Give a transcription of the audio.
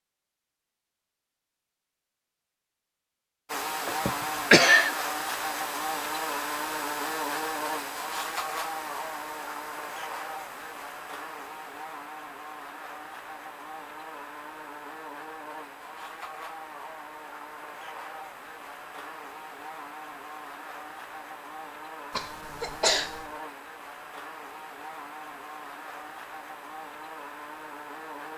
(no speech)